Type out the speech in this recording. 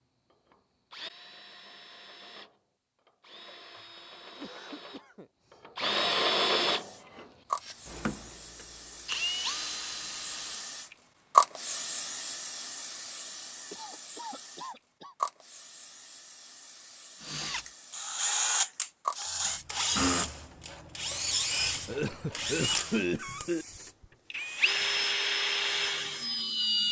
(no speech)